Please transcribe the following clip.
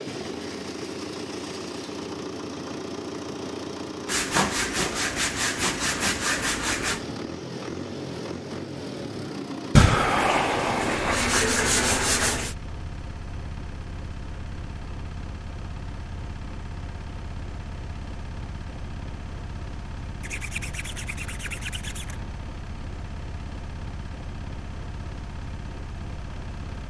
(no speech)